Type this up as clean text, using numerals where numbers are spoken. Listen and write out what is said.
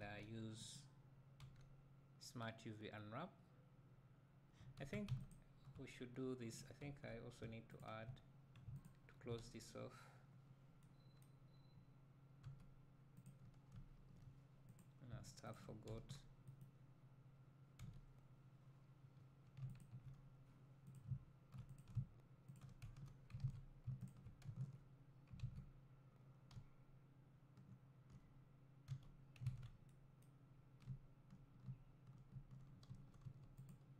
use Smart UV Unwrap. I think we should do this. I think I also need to add to close this off. I must have forgot.